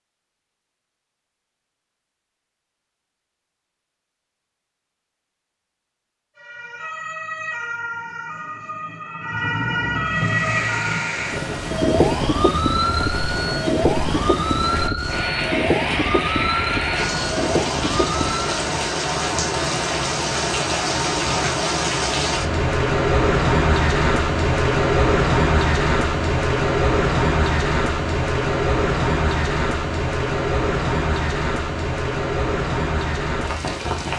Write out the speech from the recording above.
(no speech)